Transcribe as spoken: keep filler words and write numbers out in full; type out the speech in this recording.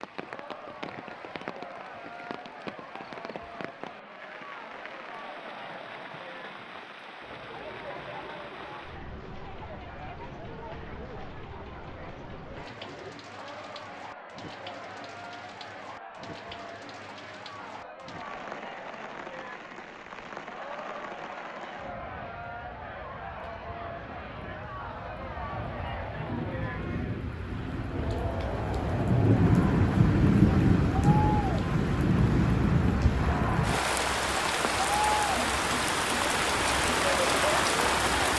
(no speech)